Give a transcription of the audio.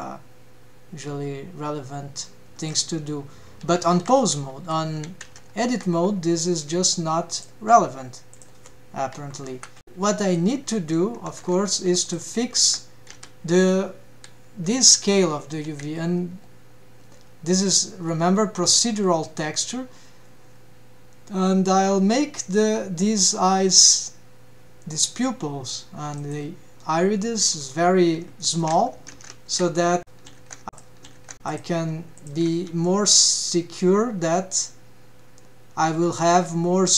usually relevant things to do. But on pose mode, on edit mode, this is just not relevant, apparently. What I need to do, of course, is to fix this scale of the UV, and this is, remember, procedural texture, and I'll make these eyes, these pupils, and the iris is very small, so that I can be more secure that I will have more